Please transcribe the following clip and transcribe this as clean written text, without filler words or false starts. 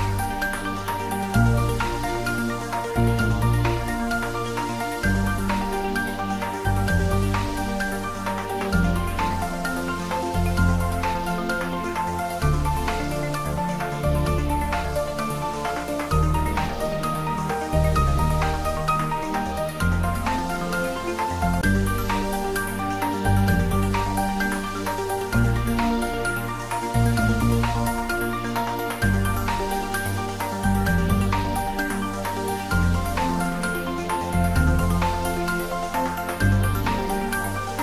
(no speech)